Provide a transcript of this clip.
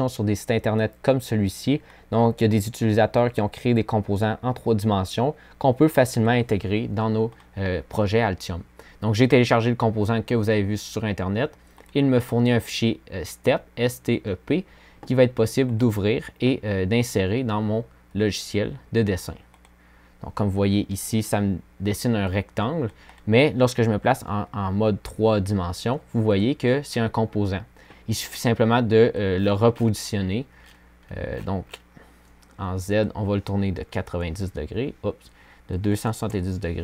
sur des sites internet comme celui-ci. Donc, il y a des utilisateurs qui ont créé des composants en 3 dimensions qu'on peut facilement intégrer dans nos projets Altium. Donc, j'ai téléchargé le composant que vous avez vu sur Internet. Il me fournit un fichier STEP, S-T-E-P, qui va être possible d'ouvrir et d'insérer dans mon logiciel de dessin. Donc, comme vous voyez ici, ça me dessine un rectangle, mais lorsque je me place en mode 3 dimensions, vous voyez que c'est un composant. Il suffit simplement de le repositionner. Donc, en Z, on va le tourner de 90 degrés, de 270 degrés.